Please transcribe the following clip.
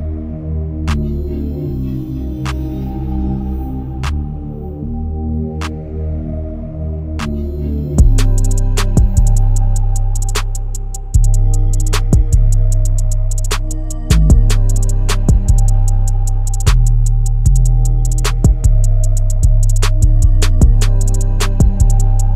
(no speech)